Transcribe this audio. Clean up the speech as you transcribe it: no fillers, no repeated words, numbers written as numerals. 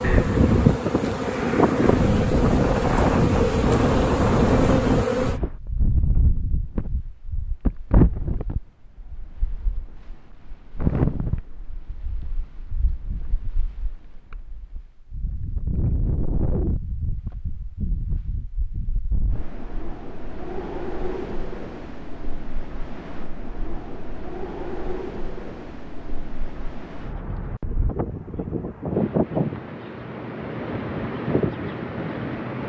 (no speech)